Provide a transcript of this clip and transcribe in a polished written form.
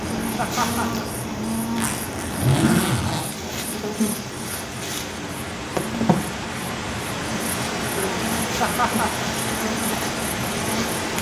(no speech)